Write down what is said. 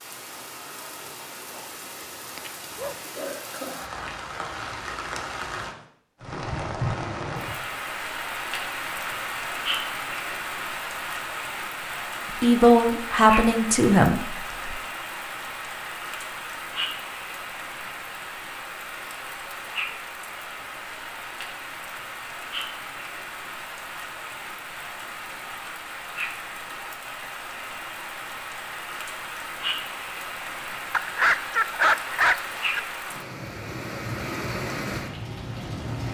Evil happening to him.